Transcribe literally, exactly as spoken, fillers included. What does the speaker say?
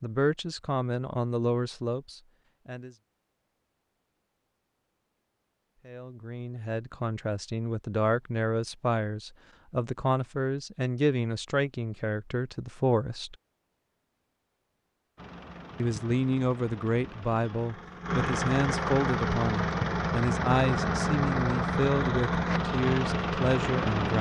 The birch is common on the lower slopes and is pale green head contrasting with the dark, narrow spires of the conifers and giving a striking character to the forest. He was leaning over the great Bible with his hands folded upon it, and his eyes seemingly filled with tears of pleasure and gratitude.